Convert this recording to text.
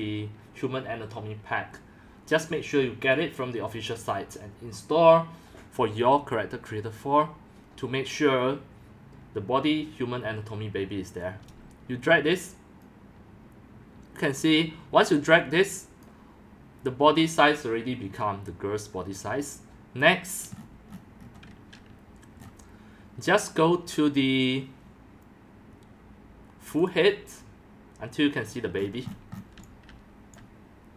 the Human Anatomy pack. Just make sure you get it from the official site and install for your Character Creator 4 to make sure the body Human Anatomy baby is there. You drag this, you can see once you drag this, the body size already become the girl's body size. Next, just go to the full head until you can see the baby.